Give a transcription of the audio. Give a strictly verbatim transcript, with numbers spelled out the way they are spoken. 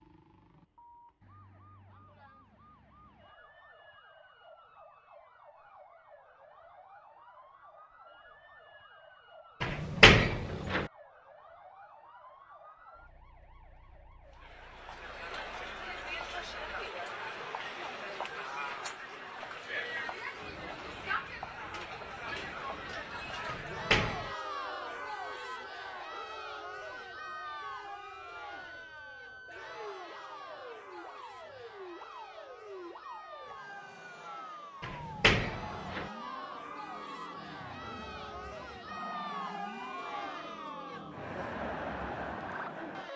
(no speech)